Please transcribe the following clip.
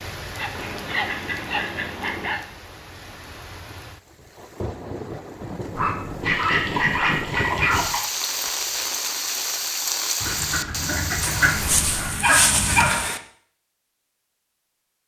(no speech)